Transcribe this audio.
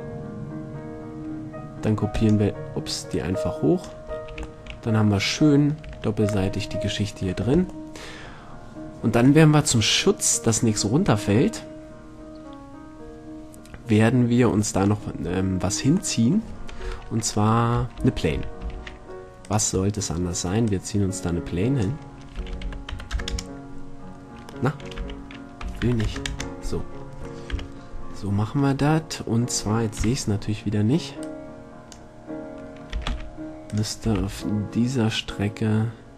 Dann kopieren wir, die einfach hoch. Dann haben wir schön doppelseitig die Geschichte hier drin. Und dann werden wir zum Schutz, dass nichts runterfällt, werden wir uns da noch was hinziehen. Und zwar eine Plane. Was sollte es anders sein? Wir ziehen uns da eine Plane hin. Na, will nicht. So. So machen wir das. Und zwar, jetzt sehe ich es natürlich wieder nicht. Müsste auf dieser Strecke